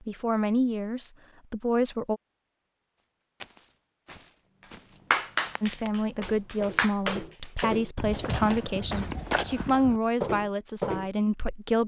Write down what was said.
Before many years, the boys were Roy's family a good deal smaller. Patty's place for convocation. She flung Roy's violets aside and put Gilbert